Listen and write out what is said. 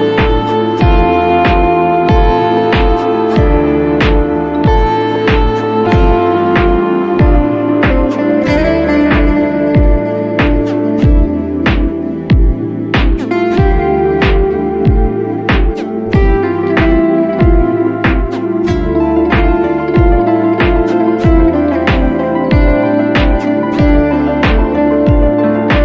(no speech)